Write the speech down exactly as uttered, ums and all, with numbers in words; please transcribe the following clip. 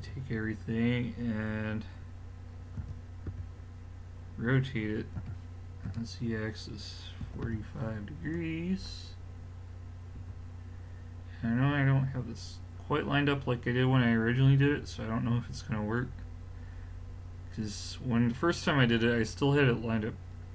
take everything and rotate it on Z-axis forty-five degrees. And I know I don't have this quite lined up like I did when I originally did it, so I don't know if it's going to work. Because when the first time I did it, I still had it lined up